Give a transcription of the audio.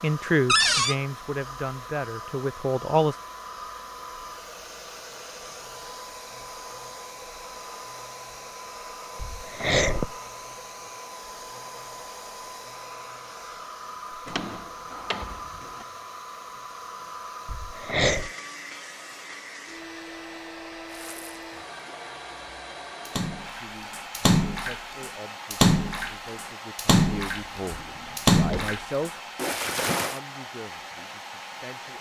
In truth, James would have done better to withhold all of I myself unreservedly the substantial